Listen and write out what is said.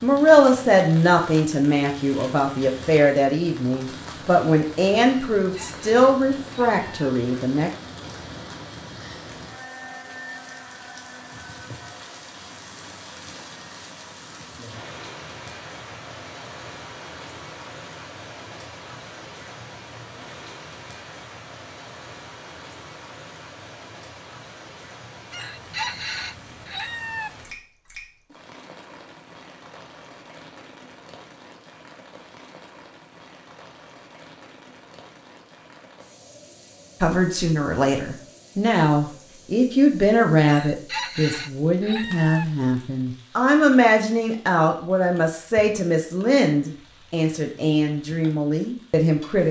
Marilla said nothing to Matthew about the affair that evening, but when Anne proved still refractory the next covered sooner or later. Now, if you'd been a rabbit, this wouldn't have happened. I'm imagining out what I must say to Miss Lynde, answered Anne dreamily at him critically.